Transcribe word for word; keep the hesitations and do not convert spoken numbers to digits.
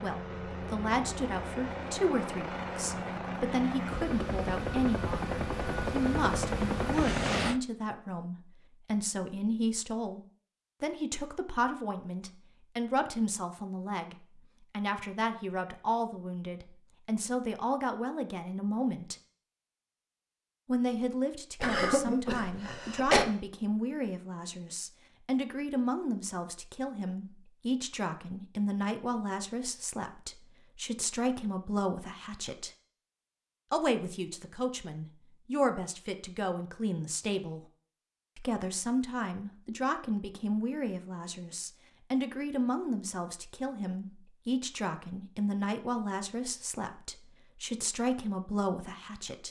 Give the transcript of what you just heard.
Well, the lad stood out for two or three weeks, but then he couldn't hold out any longer. He must and would go into that room, and so in he stole. Then he took the pot of ointment and rubbed himself on the leg, and after that he rubbed all the wounded, and so they all got well again in a moment. When they had lived together some time, the Draken became weary of Lazarus, and agreed among themselves to kill him. Each Draken, in the night while Lazarus slept, should strike him a blow with a hatchet. "Away with you to the coachman. You're best fit to go and clean the stable." Together some time, the Draken became weary of Lazarus, and agreed among themselves to kill him. Each Draken, in the night while Lazarus slept, should strike him a blow with a hatchet.